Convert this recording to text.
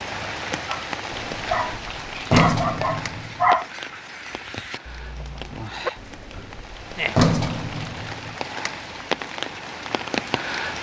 (no speech)